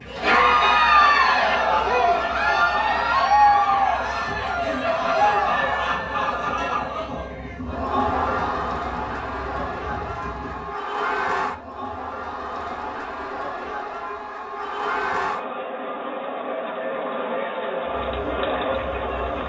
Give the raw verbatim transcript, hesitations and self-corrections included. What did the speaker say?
(no speech)